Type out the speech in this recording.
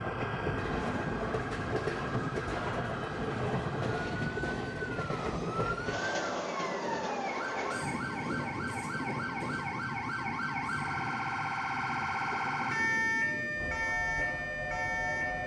(no speech)